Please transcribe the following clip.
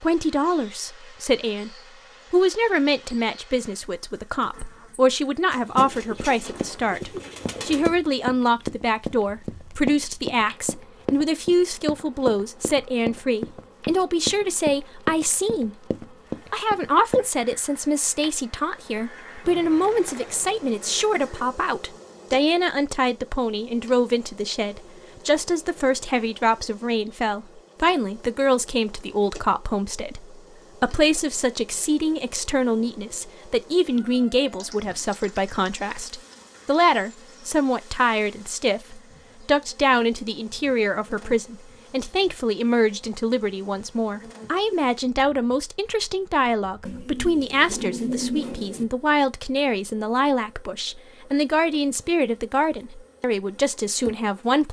$20, said Anne, who was never meant to match business wits with a cop, or she would not have offered her price at the start. She hurriedly unlocked the back door, produced the axe, and with a few skillful blows set Anne free. "And I'll be sure to say, I seen. I haven't often said it since Miss Stacy taught here, but in moments of excitement it's sure to pop out." Diana untied the pony and drove into the shed, just as the first heavy drops of rain fell. Finally, the girls came to the old Kopp homestead, a place of such exceeding external neatness that even Green Gables would have suffered by contrast. The latter, somewhat tired and stiff, ducked down into the interior of her prison, and thankfully emerged into liberty once more. "I imagined out a most interesting dialogue between the asters and the sweet peas and the wild canaries and the lilac bush and the guardian spirit of the garden. Harry would just as soon have one